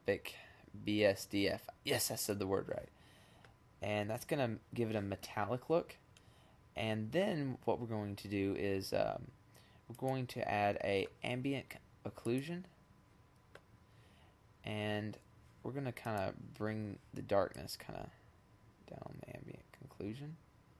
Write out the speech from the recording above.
BSDF. Yes, I said the word right. And that's going to give it a metallic look. And then what we're going to do is we're going to add a ambient occlusion. And we're going to kind of bring the darkness kind of down the ambient occlusion.